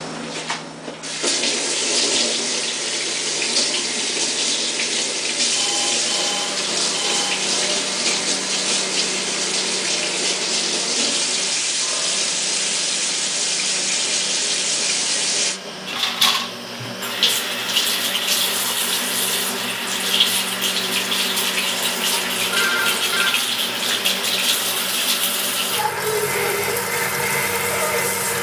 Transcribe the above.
(no speech)